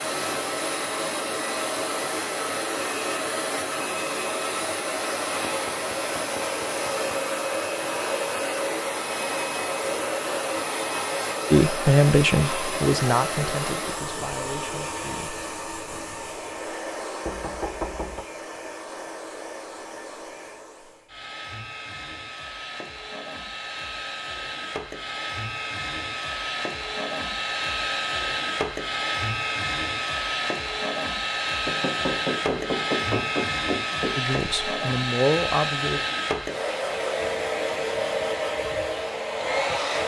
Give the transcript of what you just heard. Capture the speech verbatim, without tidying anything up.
My ambition was not contented with this violation of freedom. The rules and the moral obligation